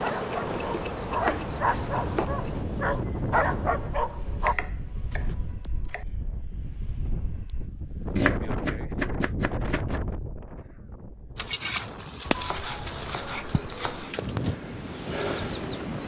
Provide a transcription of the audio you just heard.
Should be okay.